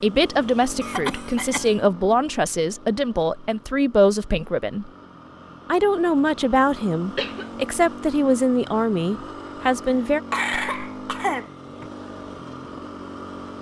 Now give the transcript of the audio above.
A bit of domestic fruit consisting of blonde tresses, a dimple, and 3 bows of pink ribbon. I don't know much about him, except that he was in the army, has been very...